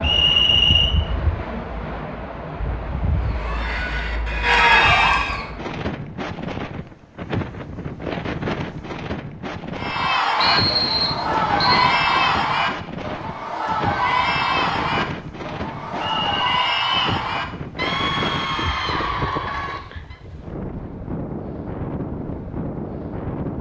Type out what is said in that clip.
(no speech)